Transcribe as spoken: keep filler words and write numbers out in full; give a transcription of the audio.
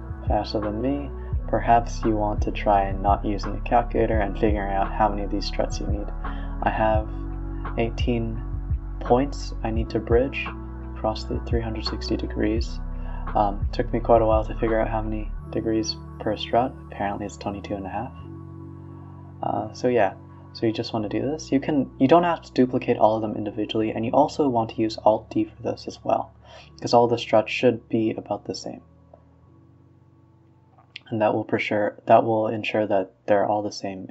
faster than me, perhaps you want to try not using a calculator and figuring out how many of these struts you need. I have eighteen points I need to bridge across the three hundred sixty degrees. Um, took me quite a while to figure out how many degrees per strut. Apparently it's twenty-two and a half. Uh, so yeah, so you just want to do this. You can, you don't have to duplicate all of them individually, and you also want to use Alt D for this as well, because all the struts should be about the same. And that will for sure, that will ensure that they're all the same